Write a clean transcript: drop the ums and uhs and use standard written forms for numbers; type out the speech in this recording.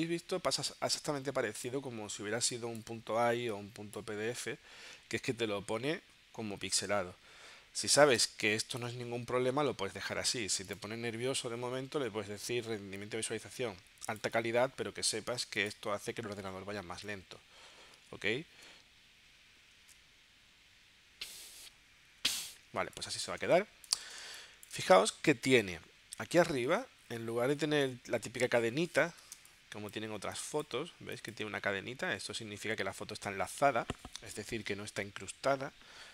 visto pasa exactamente parecido como si hubiera sido un .ai o un .pdf, que es que te lo pone como pixelado. Si sabes que esto no es ningún problema, lo puedes dejar así. Si te pone nervioso de momento, le puedes decir rendimiento de visualización, alta calidad, pero que sepas que esto hace que el ordenador vaya más lento. ¿Ok? Vale, pues así se va a quedar. Fijaos que tiene aquí arriba, en lugar de tener la típica cadenita, como tienen otras fotos, ¿veis que tiene una cadenita? Esto significa que la foto está enlazada, es decir, que no está incrustada,